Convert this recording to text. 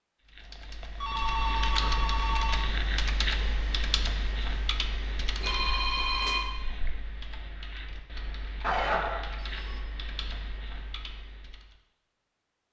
(no speech)